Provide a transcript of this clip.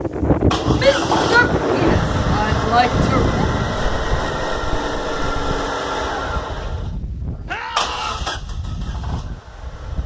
Mr. Penis, I'd like to...